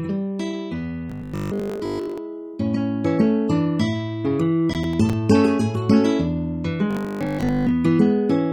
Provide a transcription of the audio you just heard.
(no speech)